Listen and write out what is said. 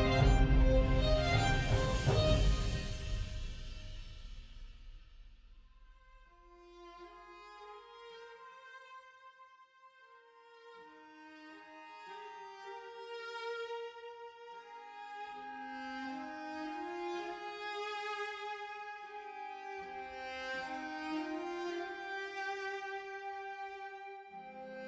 (no speech)